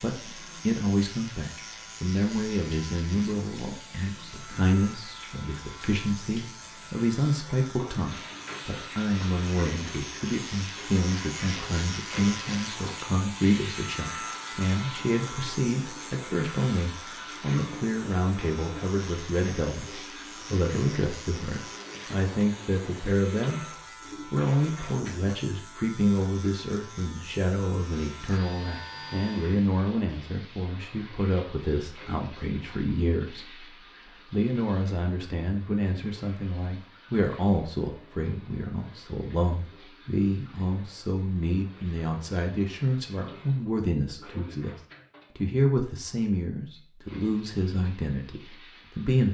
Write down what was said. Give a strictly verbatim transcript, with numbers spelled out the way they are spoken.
But it always comes back. The memory of his innumerable acts of kindness, of his efficiency, of his unspiteful tongue. But I am unwilling to attribute my feelings at that time to anything so concrete as the check. And she had perceived, at first only, on the clear round table covered with red velvet, a letter addressed to her. I think that the pair of them were only poor wretches creeping over this earth in the shadow of an eternal night. And Leonora would answer, for she put up with this outrage for years. Leonora, as I understand, would answer something like, "We are all so afraid, we are all so alone. We all so need from the outside the assurance of our own worthiness to exist, to hear with the same ears, to lose his identity, to be in